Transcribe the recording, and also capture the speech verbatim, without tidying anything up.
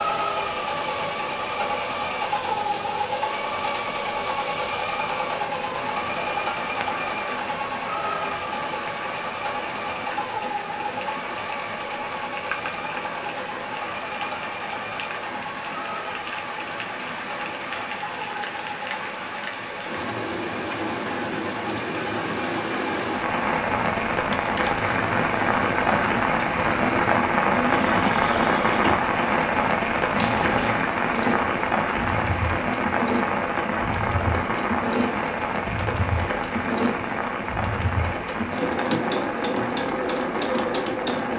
(no speech)